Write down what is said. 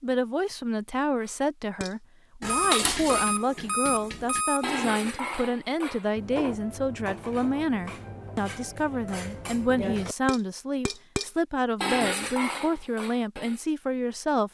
But a voice from the tower said to her, "Why, poor unlucky girl, dost thou design to put an end to thy days in so dreadful a manner? Not discover them, and when he is sound asleep, slip out of bed, bring forth your lamp, and see for yourself